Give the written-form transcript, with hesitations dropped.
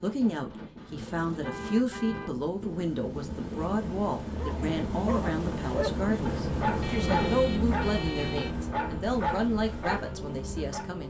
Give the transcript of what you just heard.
Looking out, he found that a few feet below the window was the broad wall that ran all around the palace gardens. Raptors have no blue blood in their veins, and they'll run like rabbits when they see us coming.